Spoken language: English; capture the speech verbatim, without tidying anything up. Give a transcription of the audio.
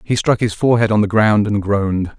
He struck his forehead on the ground and groaned.